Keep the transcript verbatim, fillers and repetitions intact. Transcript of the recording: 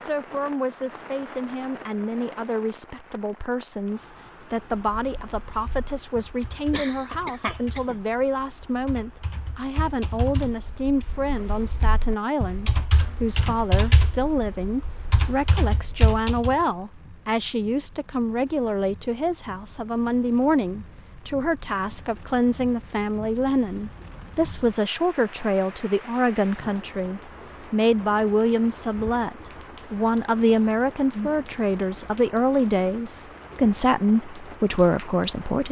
So firm was this faith in him and many other respectable persons that the body of the prophetess was retained in her house until the very last moment. I have an old and esteemed friend on Staten Island, whose father, still living, recollects Joanna well, as she used to come regularly to his house of a Monday morning to her task of cleansing the family linen. This was a shorter trail to the Oregon country, made by William Sublette, one of the American fur traders of the early days. And satin, which were of course imported,